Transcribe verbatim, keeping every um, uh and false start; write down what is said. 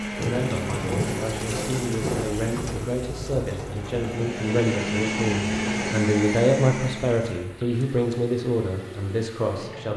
Render panel actually uses the render the greatest service and gently can render to his being. And in the day of my prosperity, he who brings me this order and this cross shall